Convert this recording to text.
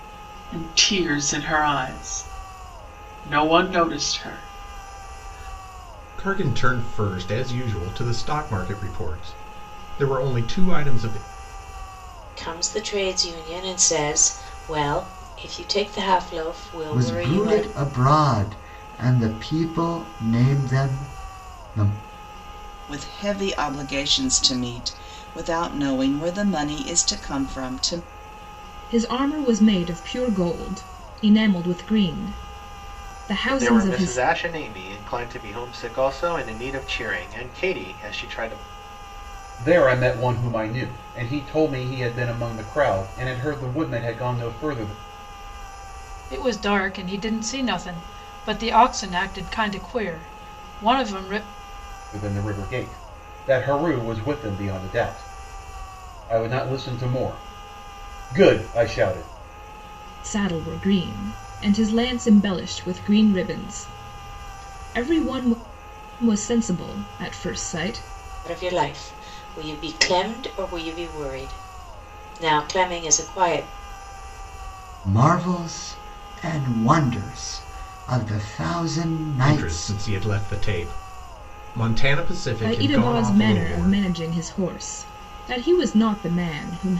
and tears in her eyes. No one noticed her. Cargan turned first, as usual, to the stock market reports. There were only 2 items of it. Comes the trades union and says, well, if you take the half-loaf, we'll worry you out. Was bruited abroad, and the people named them with heavy obligations to meet, without knowing where the money is to come from to... His armor was made of pure gold, enameled with green. The housings there were Mrs. Ash and Amy, inclined to be homesick also and in need of cheering, and Katie, as she tried to... There I met one whom I knew, and he told me he had been among the crowd, and had heard the woodmen had gone no further than... It was dark, and he didn't see nothing, but the oxen acted kind of queer. One of them ripped... within the river gate. That Haru was with them beyond a doubt. I would not listen to more. Good, I shouted. Saddle were green, and his lance embellished with green ribbons. Every one was sensible at first sight. What of your life? Will you be clemmed or will you be worried? Now, clemming is a quiet... Marvels and wonders of the 1,000 nights since he had left the tape. Montana Pacific had gone off a little more. By Idabaw's manner of managing his horse, that he was not the man whom